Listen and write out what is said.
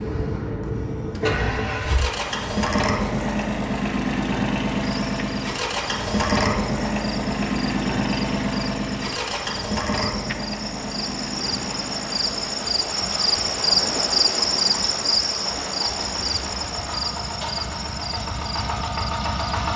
(no speech)